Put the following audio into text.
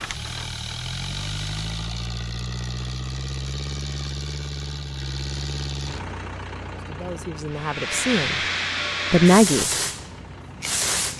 Those he was in the habit of seeing. But Maggie...